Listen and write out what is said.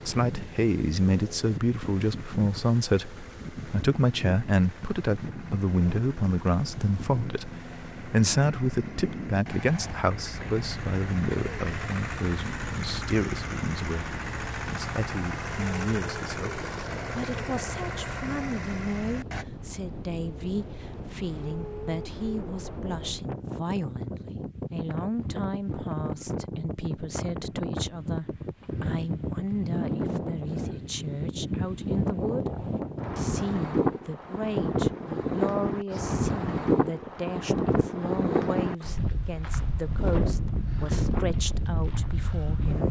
Slight haze made it so beautiful just before sunset. I took my chair and put it out of the window upon the grass, then followed it, and sat with it tipped back against the house, close by the window of one of those mysterious rooms where Miss Etty amused herself. But it was such fun, you know, said Davy, feeling that he was blushing violently. A long time passed, and people said to each other, I wonder if there is a church out in the wood. See, the great, glorious sea that dashed its long waves against the coast was stretched out before him.